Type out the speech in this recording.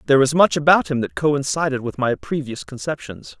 There was much about him that coincided with my previous conceptions.